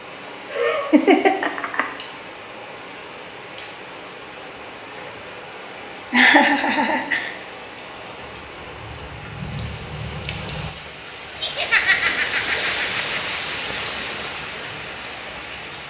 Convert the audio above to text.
(no speech)